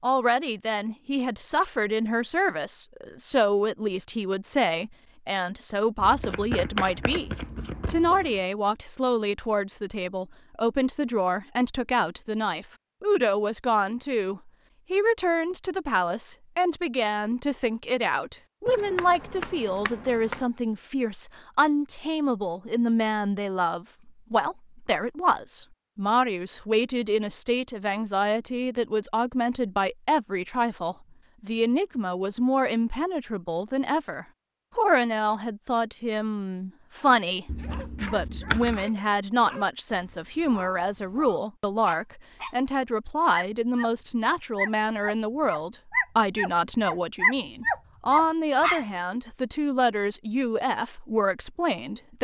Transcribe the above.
Already, then, he had suffered in her service, so at least he would say, and so possibly it might be. Thénardier walked slowly towards the table, opened the drawer, and took out the knife. Udo was gone, too. He returned to the palace and began to think it out. Women like to feel that there is something fierce, untamable in the man they love. Well, there it was. Marius waited in a state of anxiety that was augmented by every trifle. The enigma was more impenetrable than ever. Coronel had thought him funny, but women had not much sense of humor as a rule, the lark, and had replied in the most natural manner in the world, "I do not know what you mean." On the other hand, the two letters UF were explained.